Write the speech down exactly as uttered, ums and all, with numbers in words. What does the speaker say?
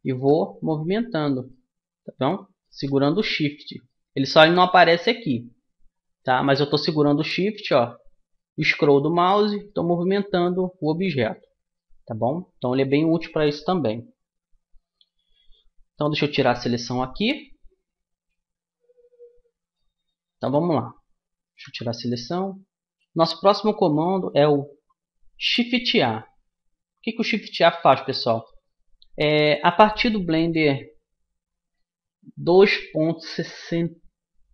e vou movimentando, tá bom? Segurando o Shift. Ele só não aparece aqui, tá? Mas eu estou segurando o Shift, ó, scroll do mouse, estou movimentando o objeto, tá bom? Então ele é bem útil para isso também. Então deixa eu tirar a seleção aqui. Então vamos lá. Deixa eu tirar a seleção. Nosso próximo comando é o Shift A. O que, que o Shift A faz, pessoal? É, a partir do Blender dois ponto sessenta